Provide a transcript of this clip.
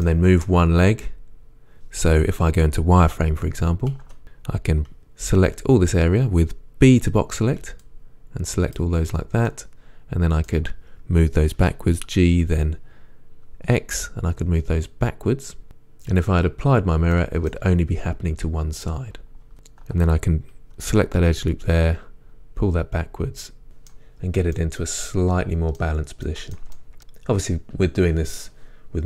and they move one leg. So if I go into wireframe, for example, I can select all this area with B to box select and select all those like that, and then I could move those backwards, G then X, and I could move those backwards, and if I had applied my mirror it would only be happening to one side. And then I can select that edge loop there, pull that backwards and get it into a slightly more balanced position. Obviously we're doing this with